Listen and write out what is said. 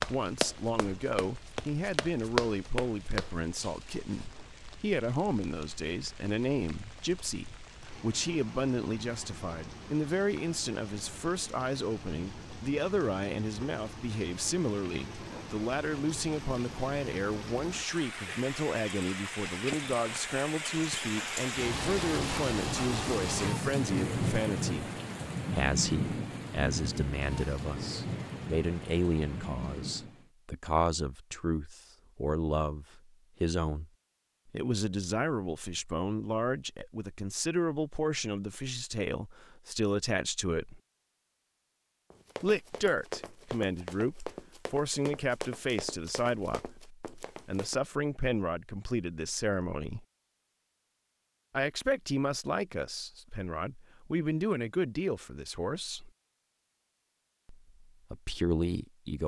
Once, long ago, he had been a roly-poly pepper and salt kitten. He had a home in those days and a name, Gypsy, which he abundantly justified. In the very instant of his first eye's opening, the other eye and his mouth behaved similarly, the latter loosing upon the quiet air one shriek of mental agony before the little dog scrambled to his feet and gave further employment to his voice in a frenzy of profanity. Has he, as is demanded of us, made an alien cause, the cause of truth or love, his own? It was a desirable fishbone, large, with a considerable portion of the fish's tail still attached to it. "Lick dirt," commanded Roop, forcing the captive face to the sidewalk, and the suffering Penrod completed this ceremony. "I expect he must like us, Penrod. We've been doing a good deal for this horse." A purely